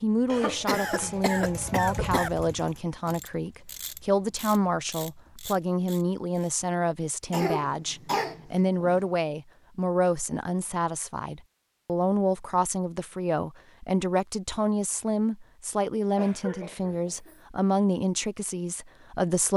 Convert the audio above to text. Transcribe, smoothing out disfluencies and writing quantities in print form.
He moodily shot up a saloon in a small cow village on Quintana Creek, killed the town marshal, plugging him neatly in the center of his tin badge, and then rode away, morose and unsatisfied, the lone wolf crossing of the Frio, and directed Tonia's slim, slightly lemon-tinted fingers among the intricacies of the slow